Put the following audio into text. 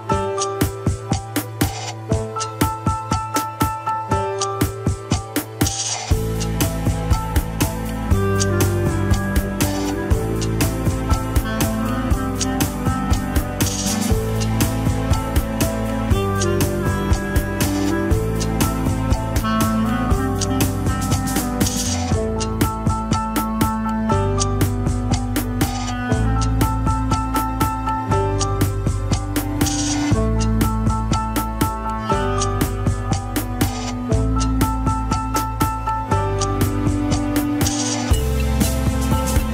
(no speech)